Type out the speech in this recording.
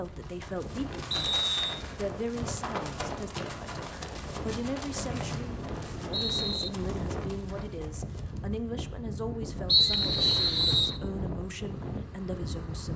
that they felt deeply from it, their very silence petrified them. But in every century, ever since England has been what it is, an Englishman has always felt somewhat ashamed of his own emotion and of his own